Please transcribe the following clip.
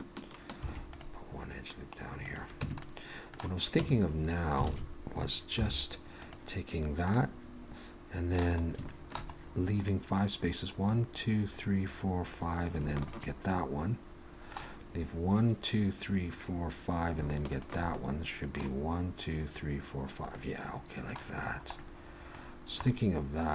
Put one edge loop down here. What I was thinking of now was just taking that and then leaving 5 spaces, 1, 2, 3, 4, 5, and then get that one. Leave 1, 2, 3, 4, 5, and then get that one. This should be 1, 2, 3, 4, 5. Yeah, okay, like that. I was thinking of that.